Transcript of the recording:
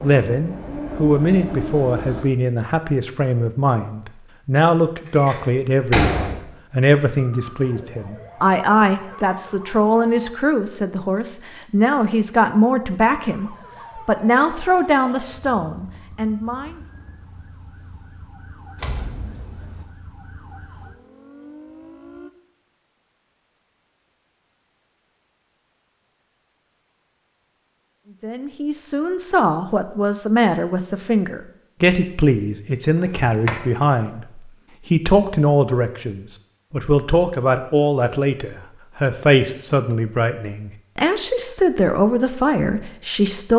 Levin, who a minute before had been in the happiest frame of mind, now looked darkly at everyone, and everything displeased him. Aye, that's the Troll and his crew, said the horse. Now he's got more to back him. But now throw down the stone, and mind. Then he soon saw what was the matter with the finger. Get it, please, it's in the carriage behind. He talked in all directions, but we'll talk about all that later, her face suddenly brightening. As she stood there over the fire, she stole